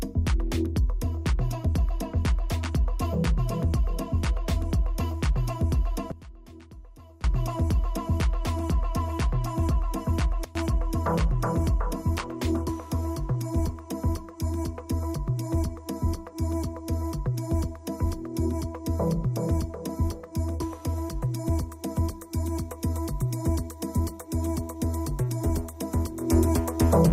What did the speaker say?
(no speech)